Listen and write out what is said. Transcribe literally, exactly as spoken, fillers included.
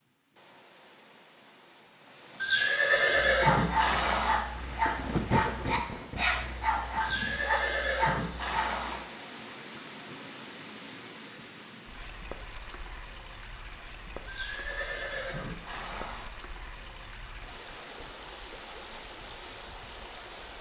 (no speech)